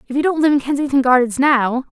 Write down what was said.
If you don't live in Kensington Gardens now,